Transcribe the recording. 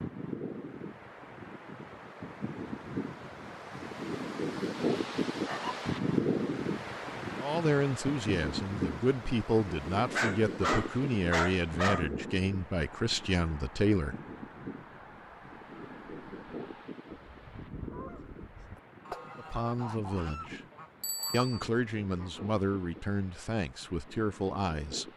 All their enthusiasm, the good people did not forget the pecuniary advantage gained by Christian the tailor. Upon the village, young clergyman's mother returned thanks with tearful eyes.